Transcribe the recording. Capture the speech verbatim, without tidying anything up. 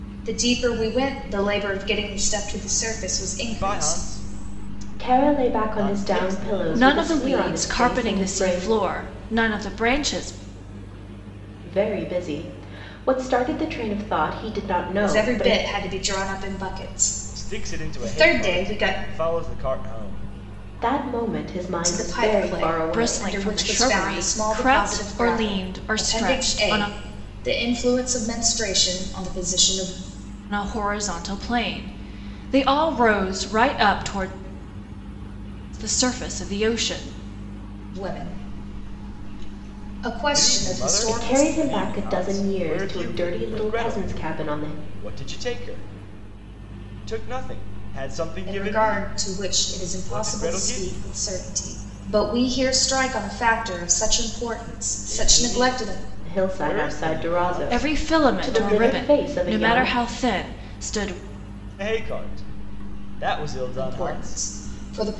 The deeper we went, the labor of getting your stuff to the surface was increased. Kara lay back on his down pillows. None of the leaves carpeting the sea floor. None of the branches. Very busy. What started the train of thought he did not know. Because every bit had to be drawn up in buckets. Sticks it into a the third day we got follows the cart home. That moment his mind was very far away. Bristling from the shrubbery, crept or leaned or stretched on a, the influence of menstruation on the position of on a horizontal plane. They all rose right up toward the surface of the ocean. Women. A question of historical... It carried him back a dozen years to a dirty little peasant's cabin on the... What did you take her? Took nothing. Had something given... In regard to which it is impossible to speak with certainty. But we here strike on a factor of such importance, such neglect of the hillside outside Durazzo. Every filament or ribbon, no matter how thin, stood... A hay cart. That was ill done, Hans. For the